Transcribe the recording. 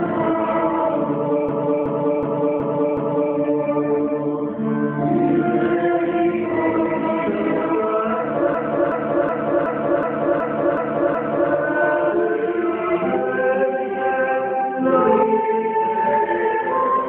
(no speech)